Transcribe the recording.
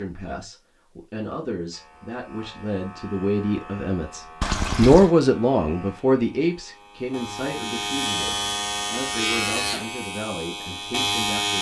Pass, and others that which led to the Wadi of Emet. Nor was it long before the apes came in sight of the fugitives, as they were about to enter the valley, and hastened after